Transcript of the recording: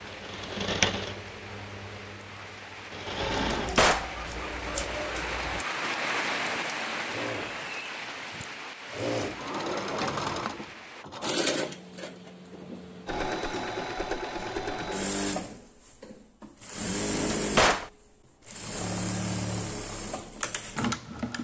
(no speech)